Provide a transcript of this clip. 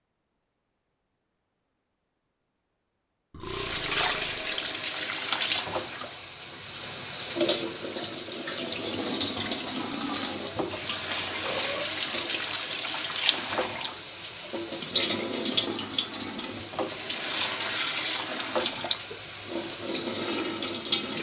(no speech)